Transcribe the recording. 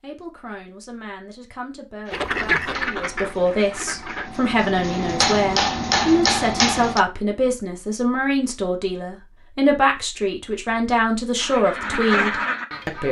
Abel Crone was a man that had come to Berwick about 3 years before this, from heaven only knows where, and had set himself up in a business as a marine store dealer in a back street which ran down to the shore of the Tweed.